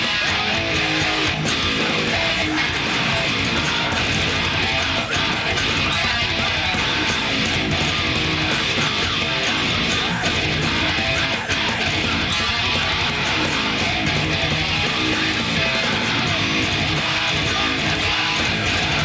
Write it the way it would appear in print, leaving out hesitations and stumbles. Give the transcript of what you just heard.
(no speech)